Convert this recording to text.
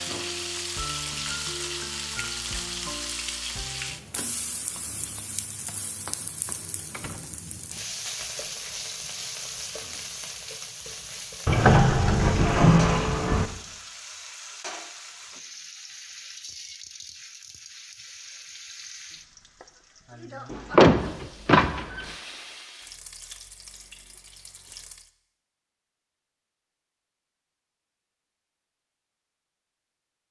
(no speech)